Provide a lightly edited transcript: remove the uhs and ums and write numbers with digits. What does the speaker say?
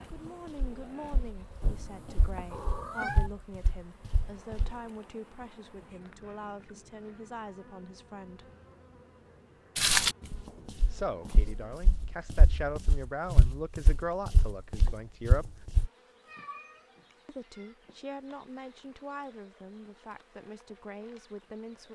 Good morning, he said to Gray, hardly looking at him, as though time were too precious with him to allow of his turning his eyes upon his friend. So, Katie darling, cast that shadow from your brow and look as a girl ought to look who's going to Europe. Hitherto, she had not mentioned to either of them the fact that Mr. Gray is with them in Switzerland.